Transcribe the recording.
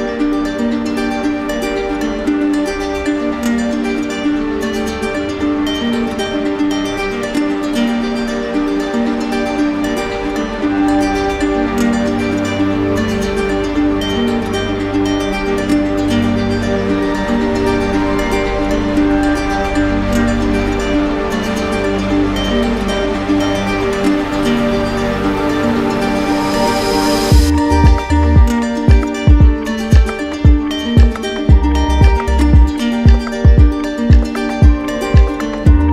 (no speech)